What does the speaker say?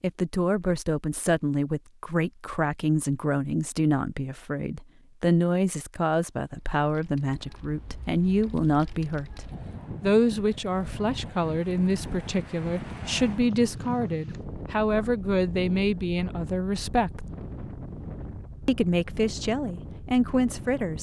If the door burst open suddenly with great crackings and groanings, do not be afraid. The noise is caused by the power of the magic root, and you will not be hurt. Those which are flesh-colored in this particular should be discarded, however good they may be in other respects. He could make fish jelly and quince fritters